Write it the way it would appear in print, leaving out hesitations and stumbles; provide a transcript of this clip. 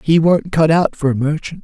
He weren't cut out for a merchant.